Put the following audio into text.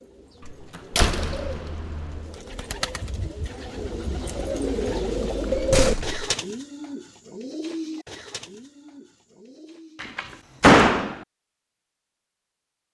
(no speech)